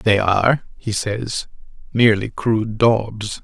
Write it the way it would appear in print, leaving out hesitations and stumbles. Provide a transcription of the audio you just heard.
They are, he says, merely crude daubs.